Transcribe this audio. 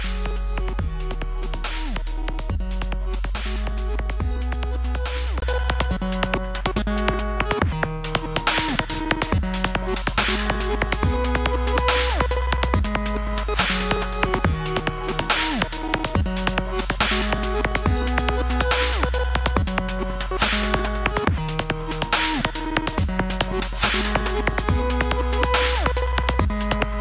(no speech)